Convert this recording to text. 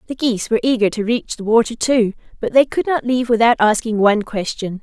The geese were eager to reach the water too, but they could not leave without asking one question.